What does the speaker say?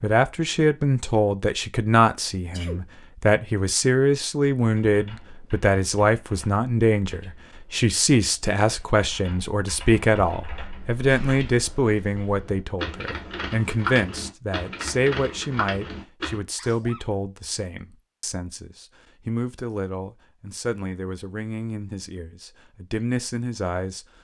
But after she had been told that she could not see him, that he was seriously wounded, but that his life was not in danger, she ceased to ask questions or to speak at all, evidently disbelieving what they told her, and convinced that, say what she might, she would still be told the same. Senses. He moved a little, and suddenly there was a ringing in his ears, a dimness in his eyes,